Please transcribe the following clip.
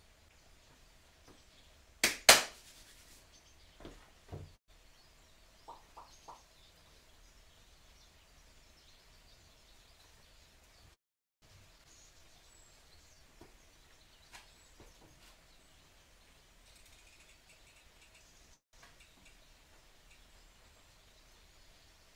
(no speech)